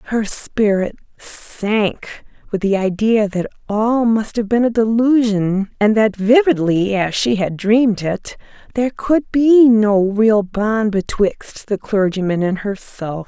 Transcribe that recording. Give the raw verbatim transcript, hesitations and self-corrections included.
Her spirit sank with the idea that all must have been a delusion, and that vividly as she had dreamed it, there could be no real bond betwixt the clergyman and herself.